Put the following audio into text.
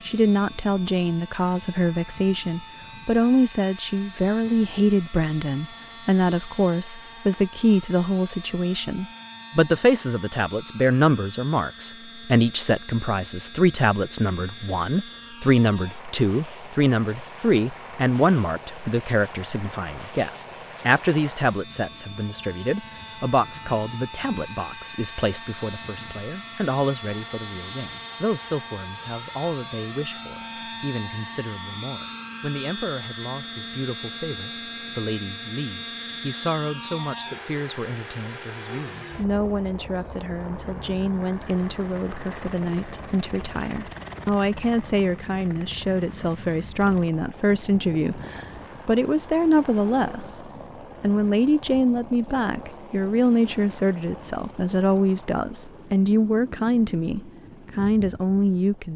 She did not tell Jane the cause of her vexation, but only said she verily hated Brandon, and that, of course, was the key to the whole situation. But the faces of the tablets bear numbers or marks, and each set comprises 3 tablets numbered 1, 3 numbered 2, 3 numbered 3, and 1 marked with the character signifying guest. After these tablet sets have been distributed, a box called the tablet box is placed before the first player, and all is ready for the real game. Those silkworms have all that they wish for, even considerably more. When the emperor had lost his beautiful favorite, the Lady Li, he sorrowed so much that fears were entertained for his reason. No one interrupted her until Jane went in to robe her for the night and to retire. Oh, I can't say your kindness showed itself very strongly in that first interview, but it was there nevertheless. And when Lady Jane led me back, your real nature asserted itself, as it always does. And you were kind to me, kind as only you can